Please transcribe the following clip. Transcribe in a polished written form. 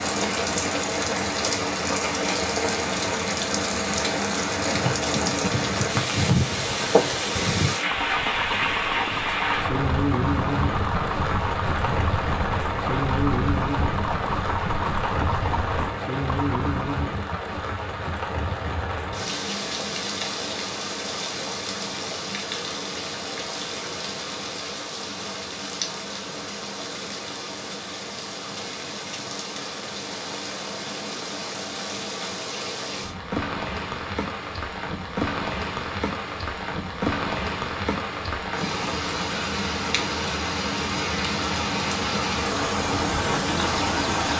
(no speech)